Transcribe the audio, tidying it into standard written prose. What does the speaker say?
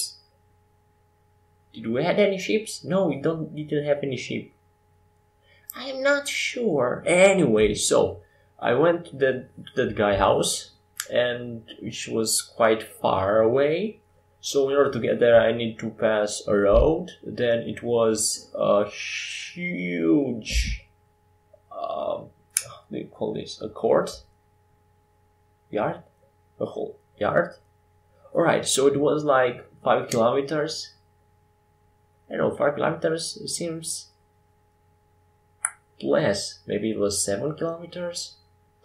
ships. Did we have any ships? No, we didn't have any ship. I'm not sure. Anyway, so I went to that guy's house, and which was quite far away. So in order to get there, I need to pass a road. Then it was a huge, how do you call this? A court? Yard? A whole yard? Alright, so it was like 5 kilometers. I don't know, 5 kilometers seems less. Maybe it was 7 kilometers?